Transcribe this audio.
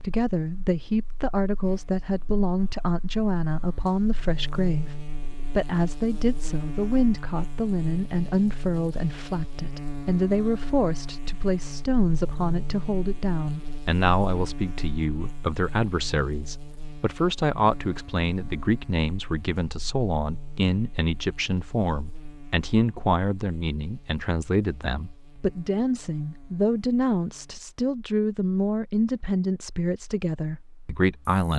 Together they heaped the articles that had belonged to Aunt Joanna upon the fresh grave, but as they did so the wind caught the linen and unfurled and flapped it, and they were forced to place stones upon it to hold it down. And now I will speak to you of their adversaries. But first I ought to explain that the Greek names were given to Solon in an Egyptian form, and he inquired their meaning and translated them. But dancing, though denounced, still drew the more independent spirits together. The great island